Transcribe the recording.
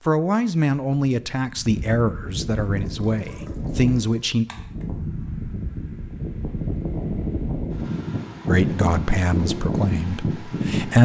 For a wise man only attacks the errors that are in his way, things which he... Great God Pan was proclaimed.